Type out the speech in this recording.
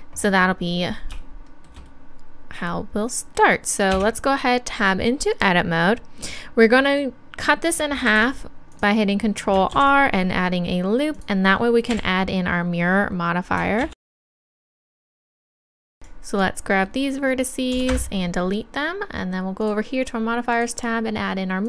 So that'll be how we'll start. So let's go ahead, tab into edit mode. We're going to cut this in half by hitting Control R and adding a loop, and that way we can add in our mirror modifier. So let's grab these vertices and delete them, and then we'll go over here to our modifiers tab and add in our